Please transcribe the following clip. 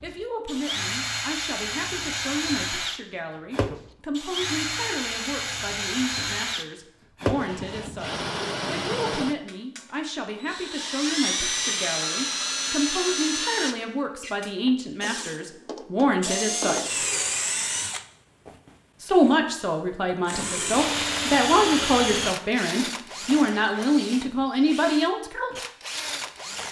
If you will permit me, I shall be happy to show you my picture gallery, composed entirely of works by the ancient masters, warranted as such. If you will permit me, I shall be happy to show you my picture gallery, composed entirely of works by the ancient masters, warranted as such. So much so, replied Monte Cristo, that while you call yourself Baron, you are not willing to call anybody else Count.